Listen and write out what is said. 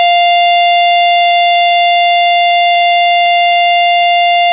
(no speech)